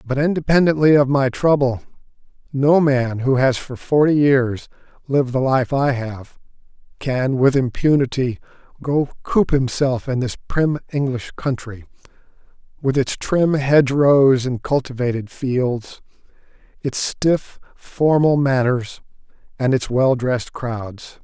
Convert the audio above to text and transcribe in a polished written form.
But independently of my trouble, no man who has for 40 years lived the life I have can, with impunity, go coop himself in this prim English country, with its trim hedgerows and cultivated fields, its stiff, formal manners, and its well-dressed crowds.